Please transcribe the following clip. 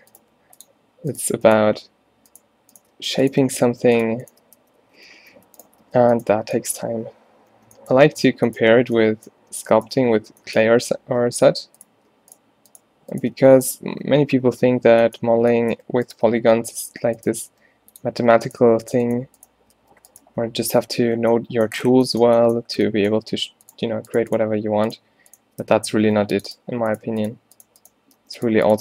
It's about shaping something, and that takes time. I like to compare it with sculpting with clay or such, because many people think that modeling with polygons is like this mathematical thing, or just have to know your tools well to be able to create whatever you want. But that's really not it, in my opinion. It's really also